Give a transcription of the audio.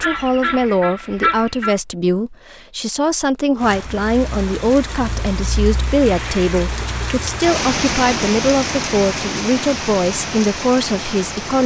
central hall of Mellor from the outer vestibule, she saw something white lying on the old cut and disused billiard table, which still occupied the middle of the floor to Richard Boyce in the course of his economy